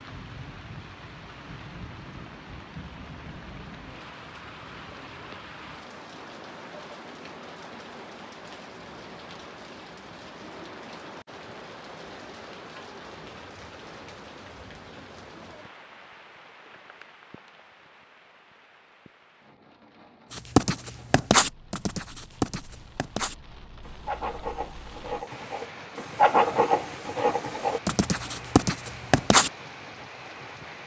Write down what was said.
(no speech)